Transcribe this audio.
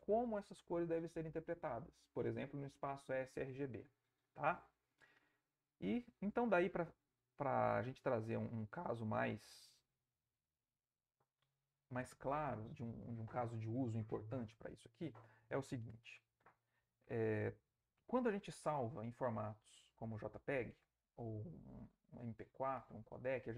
como essas cores devem ser interpretadas, por exemplo, no espaço sRGB, tá? E então daí para a gente trazer um caso mais claro, de um caso de uso importante para isso aqui, é o seguinte. Quando a gente salva em formatos como JPEG, ou um MP4, um codec,